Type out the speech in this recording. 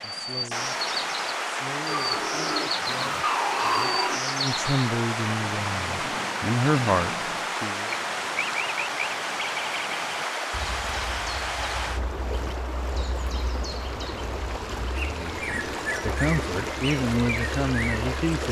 Slowly trembled in the wind. In her heart, the comfort, even with the coming of the people.